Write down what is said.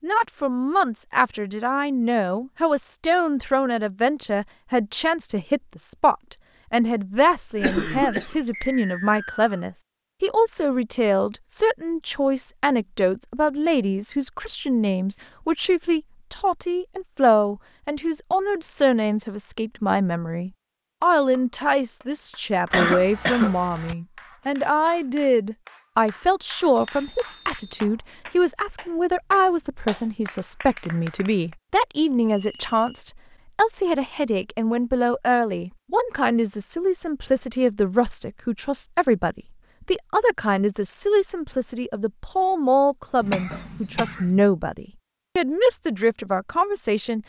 Not for months after did I know how a stone thrown at a venture had chanced to hit the spot, and had vastly enhanced his opinion of my cleverness. He also retailed certain choice anecdotes about ladies whose Christian names were chiefly Totty and Flo, and whose honoured surnames have escaped my memory. "I'll entice this chap away from Marmee." And I did. I felt sure from his attitude he was asking whether I was the person he suspected me to be. That evening, as it chanced, Elsie had a headache and went below early. One kind is the silly simplicity of the rustic who trusts everybody. The other kind is the silly simplicity of the Pall Mall clubman who trusts nobody. She had missed the drift of our conversation